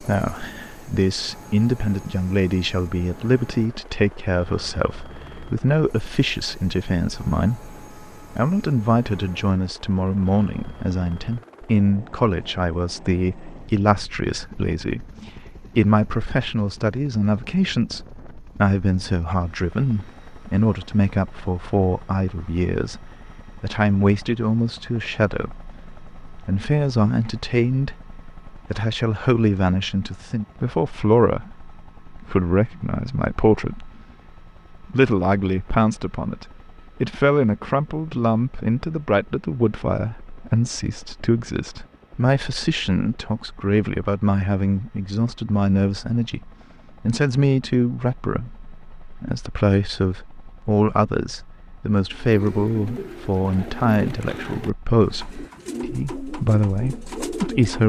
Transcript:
Now, this independent young lady shall be at liberty to take care of herself, with no officious interference of mine. I will not invite her to join us tomorrow morning, as I intend. In college I was the illustrious Lazy. In my professional studies and avocations, I have been so hard-driven, in order to make up for 4 idle years, that I am wasted almost to a shadow, and fears are entertained that I shall wholly vanish into thin. Before Flora could recognize my portrait, Little Ugly pounced upon it. It fell in a crumpled lump into the bright little wood fire, and ceased to exist. My physician talks gravely about my having exhausted my nervous energy, and sends me to Ratborough, as the place of all others, the most favourable for entire intellectual repose. By the way, what is her